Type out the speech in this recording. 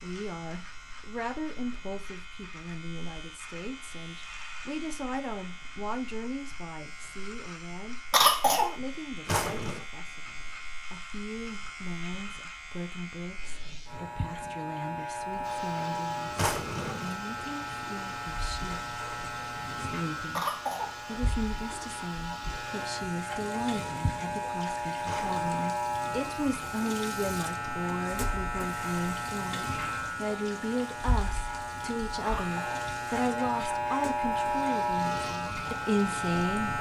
We are rather impulsive people in the United States, and we decide on long journeys by sea or land without making the slightest fuss about it. A few miles of broken bricks or pasture land of sweet smelling grass, and a little flock of sheep sleeping. It is needless to say that she was delighted at the prospect of traveling. It was only when my poor little green flag had revealed us to each other that I lost all control of myself. Insane